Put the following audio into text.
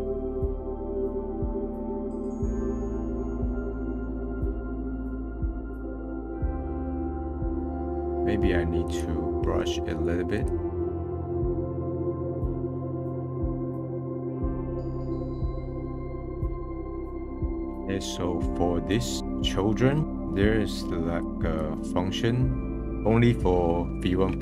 Maybe I need to brush it a little bit. Okay, so for these children, there is like a function only for V1